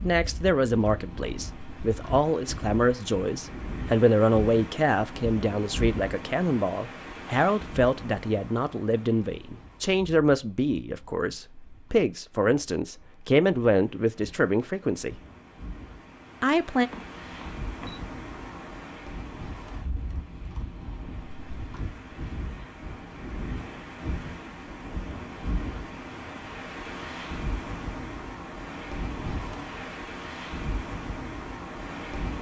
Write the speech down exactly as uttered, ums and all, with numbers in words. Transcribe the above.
Next, there was the marketplace, with all its clamorous joys, and when the runaway calf came down the street like a cannonball, Harold felt that he had not lived in vain. Change there must be, of course. Pigs, for instance, came and went with disturbing frequency. I plan